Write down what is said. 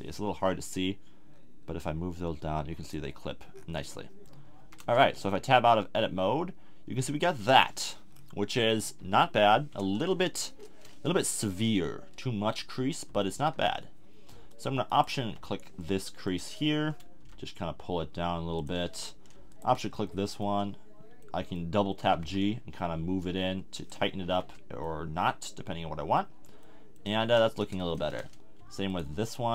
It's a little hard to see, but if I move those down, you can see they clip nicely. Alright, so if I tab out of edit mode, you can see we got that, which is not bad. A little bit severe. Too much crease, but it's not bad. So I'm going to option click this crease here. Just kind of pull it down a little bit. Option click this one. I can double tap G and kind of move it in to tighten it up or not, depending on what I want. And that's looking a little better. Same with this one.